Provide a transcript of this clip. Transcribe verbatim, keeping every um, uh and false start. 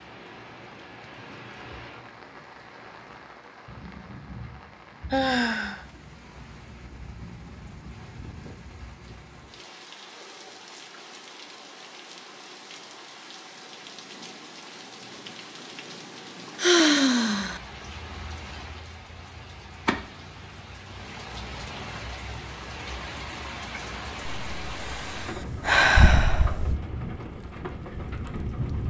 (no speech)